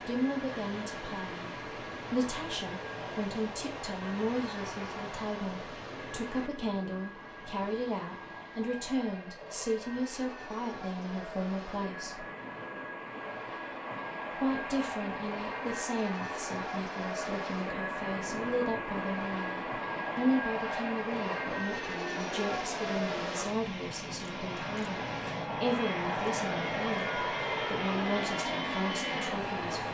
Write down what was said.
Dimly began to pall. Natásha went on tiptoe noiselessly to the table, took up a candle, carried it out, and returned, seating herself quietly in her former place. "Quite different and yet the same," said Nicholas, looking at her face, lit up by the moonlight, only by the keen wind that met them and the jerks given by the side horses who had been hiding everywhere glistening with light, but one noticed how fast the trotting was